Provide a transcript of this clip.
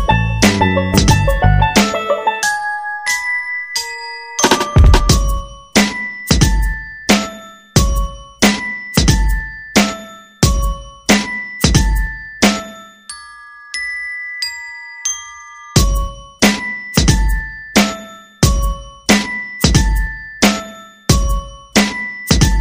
(no speech)